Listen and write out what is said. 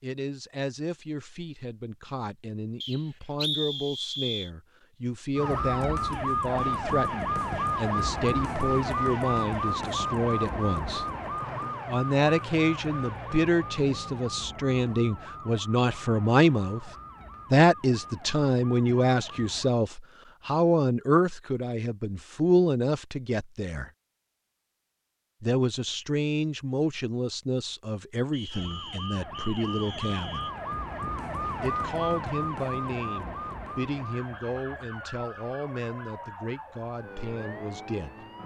It is as if your feet had been caught in an imponderable snare. You feel the balance of your body threatened, and the steady poise of your mind is destroyed at once. On that occasion, the bitter taste of a stranding was not for my mouth. That is the time when you ask yourself, how on earth could I have been fool enough to get there? There was a strange motionlessness of everything in that pretty little cabin. It called him by name, bidding him go and tell all men that the great god Pan was dead.